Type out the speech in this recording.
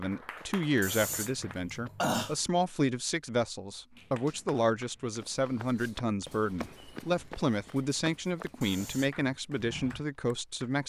2 years after this adventure, a small fleet of 6 vessels, of which the largest was of 700 tons burden, left Plymouth with the sanction of the Queen to make an expedition to the coasts of Mexico.